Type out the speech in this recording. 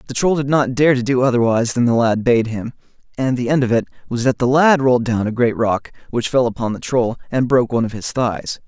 The troll did not dare to do otherwise than the lad bade him, and the end of it was that the lad rolled down a great rock, which fell upon the troll and broke one of his thighs.